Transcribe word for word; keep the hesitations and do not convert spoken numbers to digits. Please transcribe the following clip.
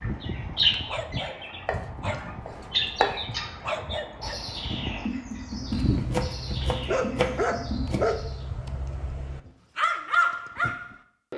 (no speech)